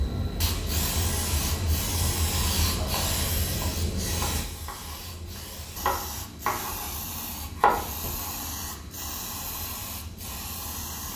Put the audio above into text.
(no speech)